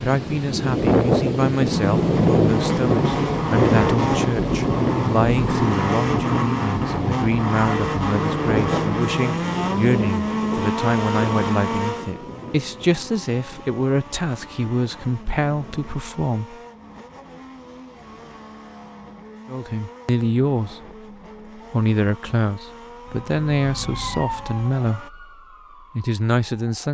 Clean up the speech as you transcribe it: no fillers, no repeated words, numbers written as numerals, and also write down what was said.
but I've been as happy musing by myself among those stones under that old church, lying through the long June evenings on the green mound up in Mother's grave, and wishing, yearning for the time when I might lie beneath it. It's just as if it were a task he was compelled to perform. I told him, nearly yours, only there are clouds, but then they are so soft and mellow. It is nicer than sunshine.